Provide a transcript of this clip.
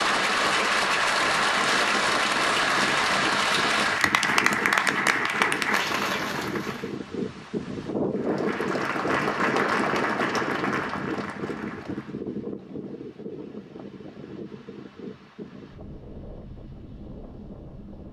(no speech)